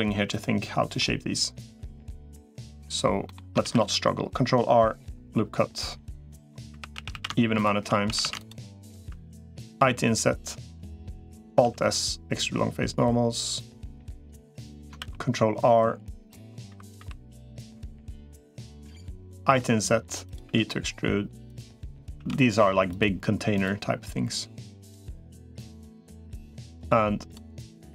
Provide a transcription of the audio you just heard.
here to think how to shape these. So let's not struggle. Control R, loop cut, even amount of times. IT inset, Alt S, extrude long face normals. Control R, IT inset, E to extrude. These are like big container type things. And